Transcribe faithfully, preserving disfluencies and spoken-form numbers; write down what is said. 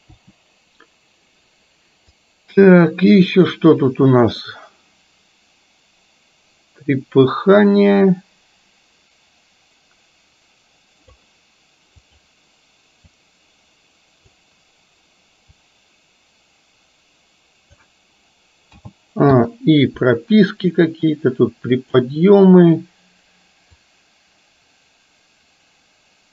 Так, и еще что тут у нас? Трепыхание. А, и прописки какие-то тут, приподъемы.